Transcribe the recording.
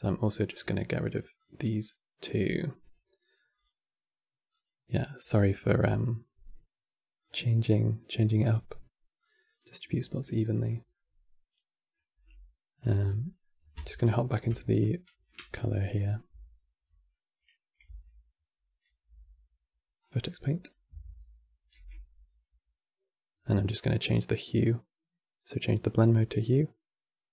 So I'm also just going to get rid of these two. Yeah, sorry for changing it up. Distribute spots evenly. Just going to hop back into the color here. Vertex paint. And I'm just going to change the hue. So change the blend mode to hue.